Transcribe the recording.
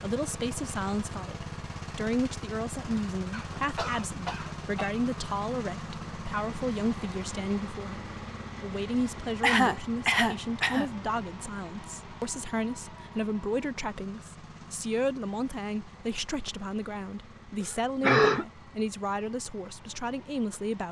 A little space of silence followed, during which the Earl sat musingly, half absently, regarding the tall, erect, powerful young figure standing before him, awaiting his pleasure in motionless, patient, almost dogged silence. Horse's harness and of embroidered trappings, Sieur de la Montagne lay stretched upon the ground, with his saddle nearby, and his riderless horse was trotting aimlessly about.